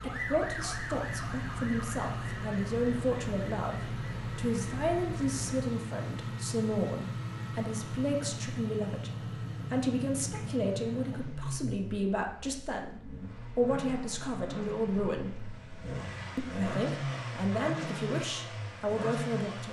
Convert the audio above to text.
It brought his thoughts back from himself and his own faltering of love to his violently smitten friend, Sir Morn, and his plague-stricken beloved, and he began speculating what he could possibly be about just then, or what he had discovered in the old ruin. I think, and then, if you wish, I will go for a doctor.